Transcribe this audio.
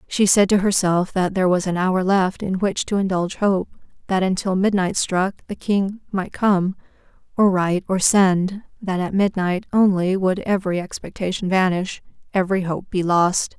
She said to herself that there was an hour left in which to indulge hope, that until midnight struck the king might come, or write or send, that at midnight only would every expectation vanish, every hope be lost.